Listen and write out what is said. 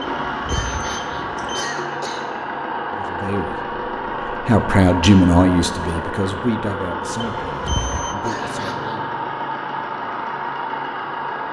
How proud Jim and I used to be because we dug out the side.